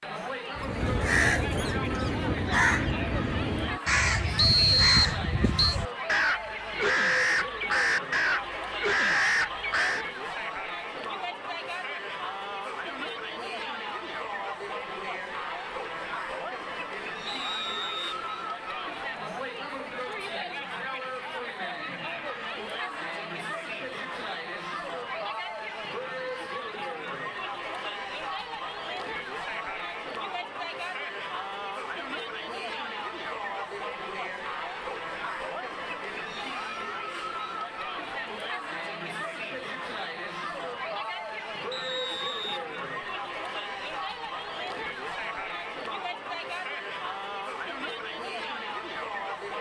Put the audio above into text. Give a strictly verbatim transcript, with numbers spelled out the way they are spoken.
(no speech)